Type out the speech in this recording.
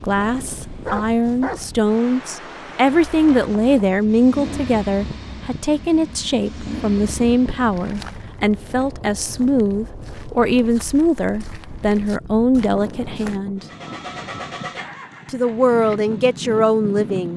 Glass, iron, stones, everything that lay there mingled together had taken its shape from the same power and felt as smooth, or even smoother, than her own delicate hand. To the world and get your own living.